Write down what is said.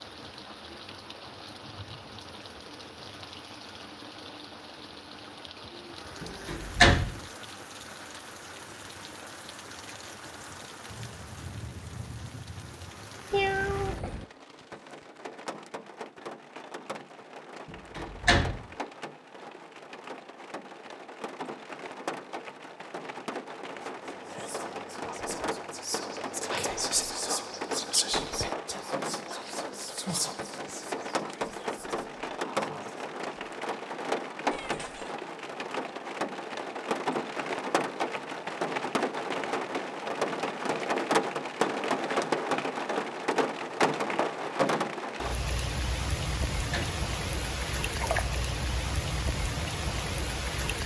(no speech)